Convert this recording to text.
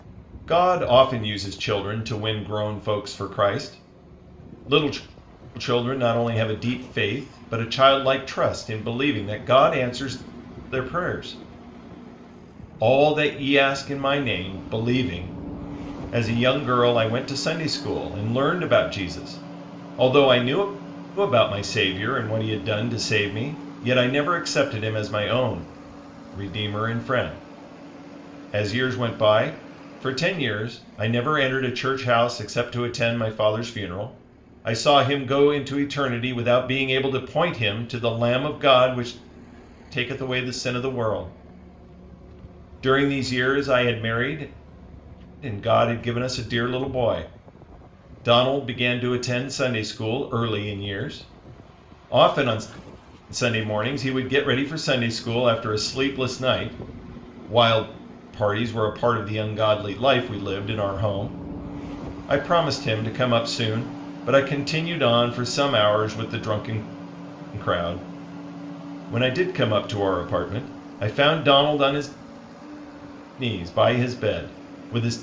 God often uses children to win grown folks for Christ. Little children not only have a deep faith, but a childlike trust in believing that God answers their prayers. All that ye ask in my name, believing. As a young girl, I went to Sunday school and learned about Jesus. Although I knew about my Savior and what he had done to save me, yet I never accepted him as my own Redeemer and friend. As years went by, for 10 years, I never entered a church house except to attend my father's funeral. I saw him go into eternity without being able to point him to the Lamb of God which taketh away the sin of the world. During these years, I had married, and God had given us a dear little boy. Donald began to attend Sunday school early in years. Often on Sunday mornings, he would get ready for Sunday school after a sleepless night. Wild parties were a part of the ungodly life we lived in our home. I promised him to come up soon, but I continued on for some hours with the drunken crowd. When I did come up to our apartment, I found Donald on his knees by his bed, with his